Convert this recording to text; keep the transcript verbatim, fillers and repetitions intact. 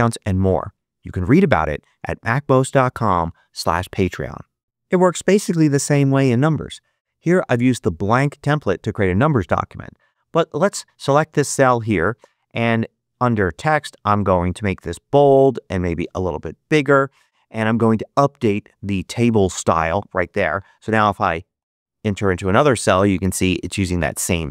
discounts, and more. You can read about it at macmost.com slash Patreon. It works basically the same way in Numbers. Here I've used the blank template to create a Numbers document. But let's select this cell here, and under text I'm going to make this bold and maybe a little bit bigger, and I'm going to update the table style right there. So now if I enter into another cell, you can see it's using that same